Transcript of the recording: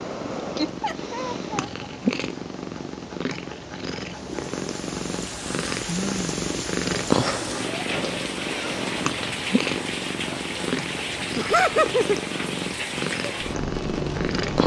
(no speech)